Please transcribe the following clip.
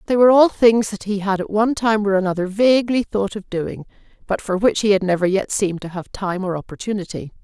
They were all things that he had at one time or another vaguely thought of doing, but for which he had never yet seemed to have time or opportunity.